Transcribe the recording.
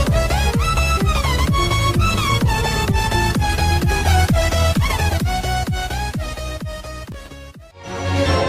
(no speech)